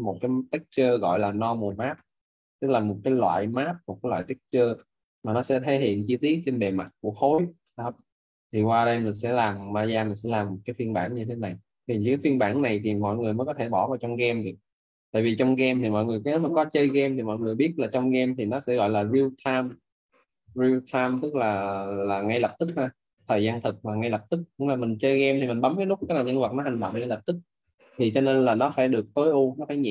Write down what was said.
một cái texture gọi là normal map, tức là một cái loại map, một cái loại texture mà nó sẽ thể hiện chi tiết trên bề mặt của khối. Đó. Thì qua đây mình sẽ làm Maya, mình sẽ làm một cái phiên bản như thế này. Thì những cái phiên bản này thì mọi người mới có thể bỏ vào trong game được. Tại vì trong game thì mọi người nếu mà có chơi game thì mọi người biết là trong game thì nó sẽ gọi là real time, tức là ngay lập tức ha, thời gian thực và ngay lập tức. Nhưng mà mình chơi game thì mình bấm cái nút cái là nhân vật nó hành động ngay lập tức, thì cho nên là nó phải được tối ưu, nó phải nhẹ